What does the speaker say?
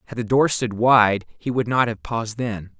Had the door stood wide, he would not have paused then.